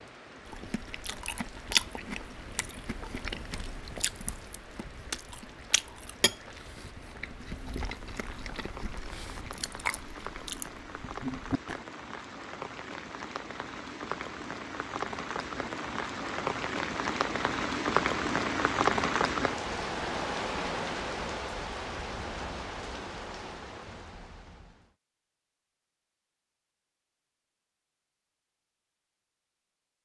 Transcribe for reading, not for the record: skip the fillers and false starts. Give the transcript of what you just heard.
(no speech)